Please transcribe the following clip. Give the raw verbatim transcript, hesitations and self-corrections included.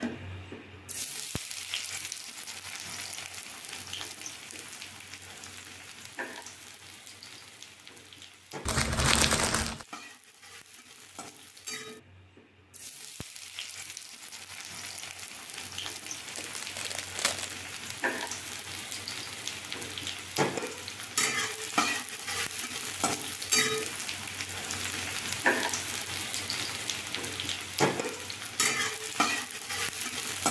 (no speech)